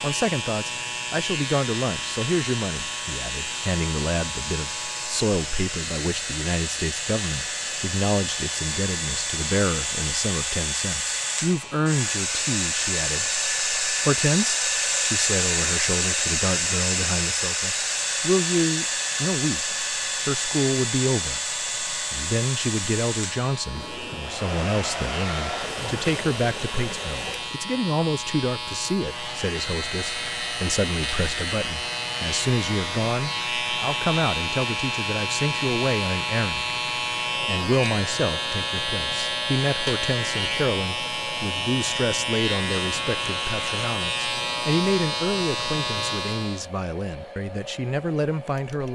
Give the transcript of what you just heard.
On second thoughts, I shall be gone to lunch, so here's your money, he added, handing the lad the bit of soiled paper by which the United States government acknowledged its indebtedness to the bearer in the sum of 10 cents. You've earned your tea, she added. Hortense, she said over her shoulder to the dark girl behind the sofa, will you, in a week, her school would be over. And then she would get Elder Johnson, or someone else that learned, to take her back to Patesville. It's getting almost too dark to see it, said his hostess, and suddenly pressed a button. As soon as you are gone, I'll come out and tell the teacher that I've sent you away on an errand, and will myself take your place. He met Hortense and Carolyn, with due stress laid on their respective patronymics, and he made an early acquaintance with Amy's violin, that she never let him find her alone.